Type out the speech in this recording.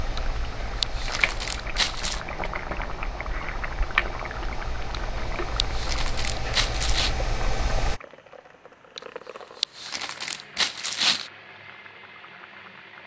(no speech)